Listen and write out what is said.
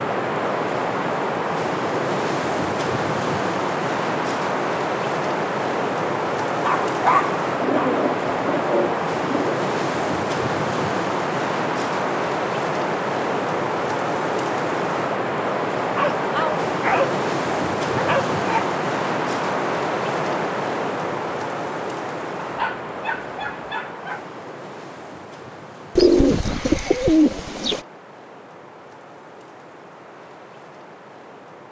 (no speech)